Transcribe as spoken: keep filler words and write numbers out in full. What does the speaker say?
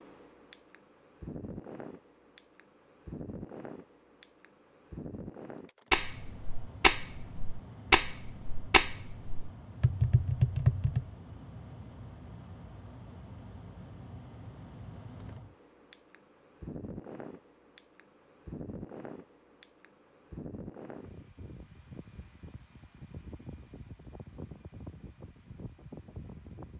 (no speech)